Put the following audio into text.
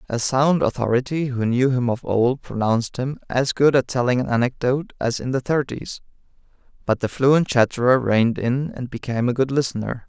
A sound authority who knew him of old pronounced him as good at telling an anecdote as in the 30s. But the fluent chatterer reined in and became a good listener.